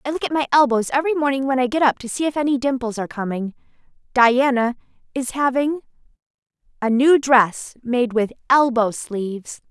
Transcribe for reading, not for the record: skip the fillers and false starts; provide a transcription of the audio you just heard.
I look at my elbows every morning when I get up to see if any dimples are coming. Diana is having a new dress made with elbow sleeves.